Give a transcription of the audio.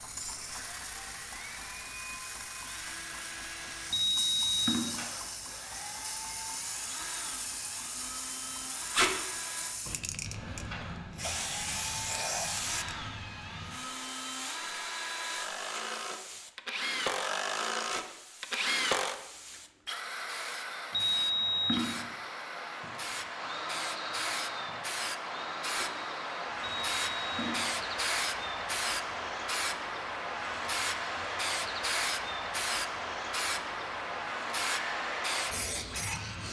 (no speech)